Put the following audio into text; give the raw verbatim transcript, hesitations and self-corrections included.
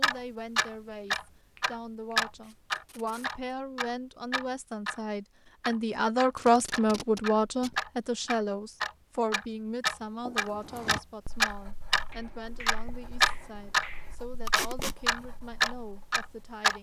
they went their way, down the water. One pair went on the western side, and the other crossed Mirkwood Water at the shallows, for being midsummer the water was but small, and went along the east side, so that all the kindred might know of the tidings.